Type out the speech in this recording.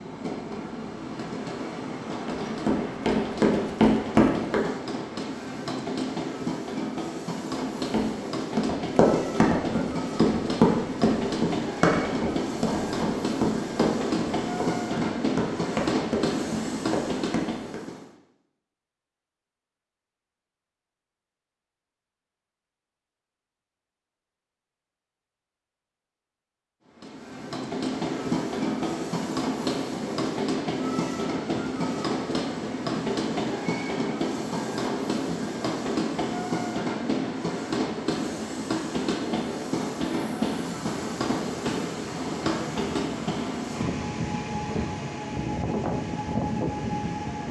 (no speech)